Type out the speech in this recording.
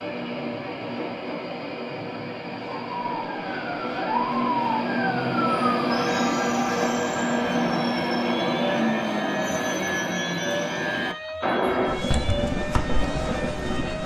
(no speech)